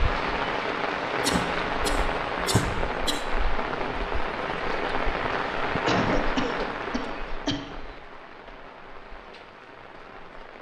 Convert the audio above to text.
(no speech)